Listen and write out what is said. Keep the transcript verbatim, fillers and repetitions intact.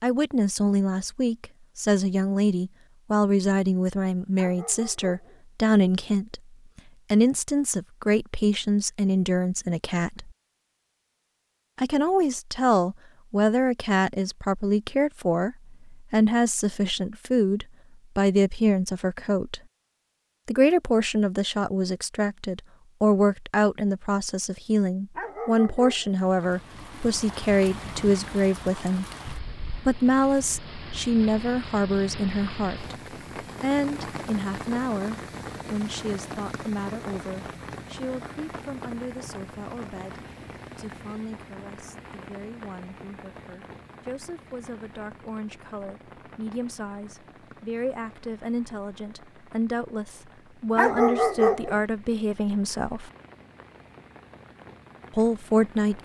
I witnessed only last week, says a young lady, while residing with my married sister down in Kent, an instance of great patience and endurance in a cat. I can always tell whether a cat is properly cared for and has sufficient food by the appearance of her coat. The greater portion of the shot was extracted or worked out in the process of healing. One portion, however, Pussy carried to his grave with him. But malice she never harbors in her heart, and in half an hour, when she has thought the matter over, she will creep from under the sofa or bed to fondly caress the very one who hurt her. Joseph was of a dark orange color, medium size, very active and intelligent, and doubtless well understood the art of behaving himself. A whole fortnight